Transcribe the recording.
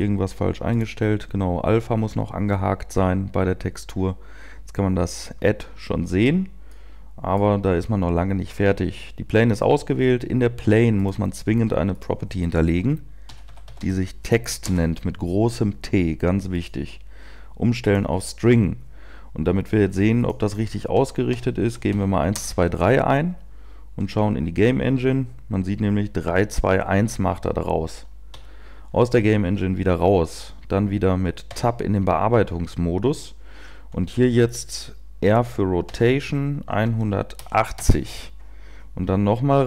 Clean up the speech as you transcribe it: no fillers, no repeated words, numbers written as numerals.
irgendwas falsch eingestellt. Genau, Alpha muss noch angehakt sein bei der Textur. Jetzt kann man das Add schon sehen, aber da ist man noch lange nicht fertig. Die Plane ist ausgewählt. In der Plane muss man zwingend eine Property hinterlegen, die sich Text nennt, mit großem T, ganz wichtig. Umstellen auf String. Und damit wir jetzt sehen, ob das richtig ausgerichtet ist, geben wir mal 1, 2, 3 ein und schauen in die Game Engine. Man sieht nämlich 3, 2, 1 macht er daraus. Aus der Game Engine wieder raus. Dann wieder mit Tab in den Bearbeitungsmodus. Und hier jetzt R für Rotation 180. Und dann nochmal